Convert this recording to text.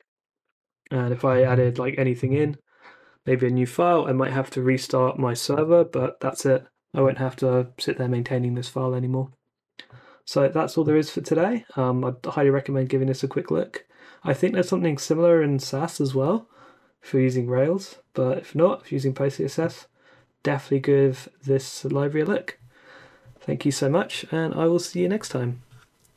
And if I added like anything in, maybe a new file, I might have to restart my server, but that's it. I won't have to sit there maintaining this file anymore. So that's all there is for today. I'd highly recommend giving this a quick look. I think there's something similar in Sass as well if you're using Rails, but if not, if you're using PostCSS, definitely give this library a look. Thank you so much, and I will see you next time.